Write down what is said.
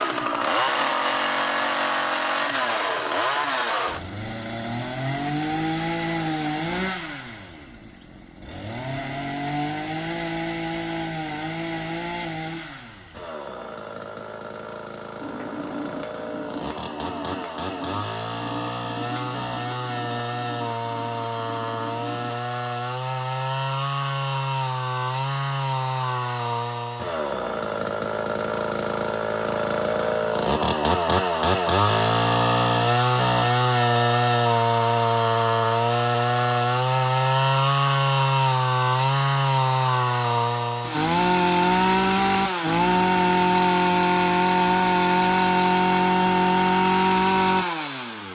(no speech)